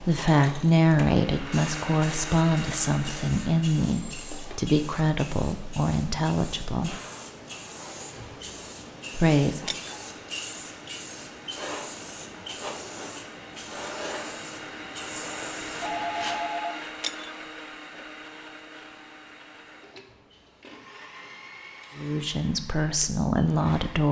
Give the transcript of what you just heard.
The fact narrated must correspond to something in me to be credible or intelligible. Phrase. Illusions personal and laudatory.